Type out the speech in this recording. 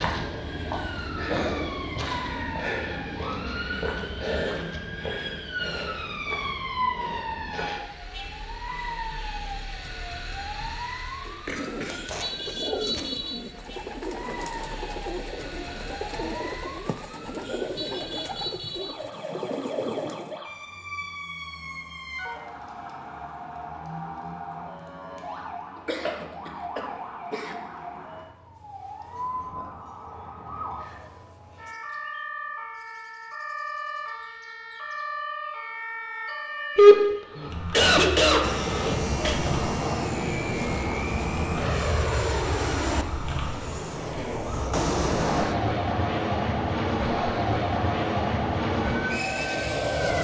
(no speech)